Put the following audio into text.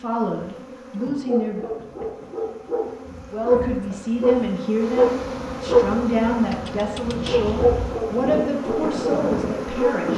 followed, losing their... Well, could we see them and hear them, strung down that desolate shore? What of the poor souls that perished